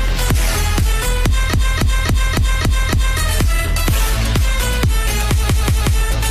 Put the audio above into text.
(no speech)